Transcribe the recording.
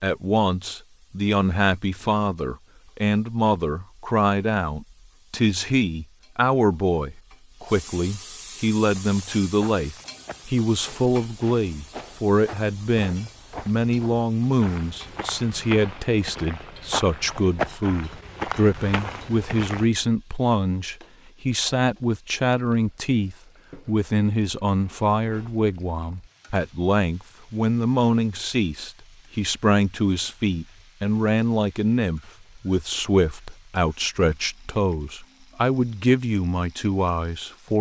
At once the unhappy father and mother cried out, "'Tis he, our boy!" Quickly he led them to the lake. He was full of glee, for it had been many long moons since he had tasted such good food. Dripping with his recent plunge, he sat with chattering teeth within his unfired wigwam. At length, when the moaning ceased, he sprang to his feet and ran like a nymph with swift outstretched toes. "I would give you my 2 eyes for